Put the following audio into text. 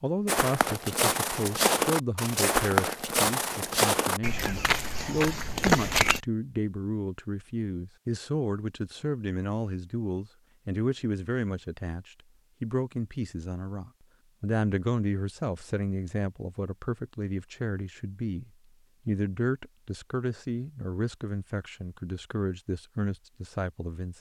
Although the prospect of such a post filled the humble parish priest with consternation, he owed too much to de Bérulle to refuse. His sword, which had served him in all his duels, and to which he was very much attached, he broke in pieces on a rock, Madame de Gondi herself setting the example of what a perfect lady of charity should be. Neither dirt, discourtesy, nor risk of infection could discourage this earnest disciple of Vincent.